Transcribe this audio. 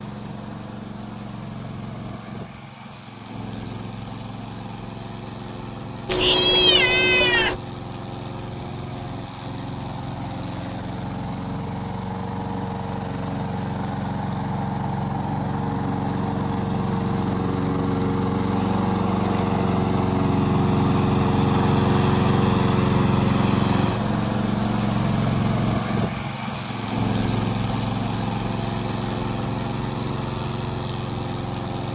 (no speech)